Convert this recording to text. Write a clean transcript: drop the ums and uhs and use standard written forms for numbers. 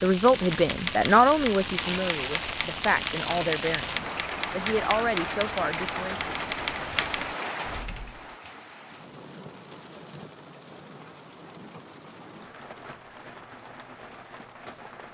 The result had been that not only was he familiar with the facts in all their bearings, but he had already so far differentiated